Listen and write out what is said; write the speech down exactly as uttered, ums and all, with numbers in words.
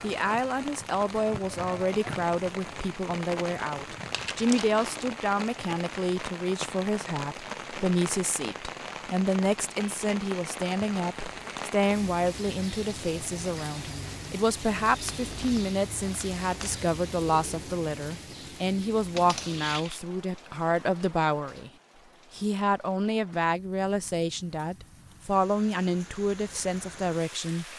The aisle at his elbow was already crowded with people on their way out. Jimmie Dale stooped down mechanically to reach for his hat beneath his seat, and the next instant he was standing up, staring wildly into the faces around him. It was perhaps fifteen minutes since he had discovered the loss of the letter, and he was walking now through the heart of the Bowery. He had only a vague realization that, following an intuitive sense of direction,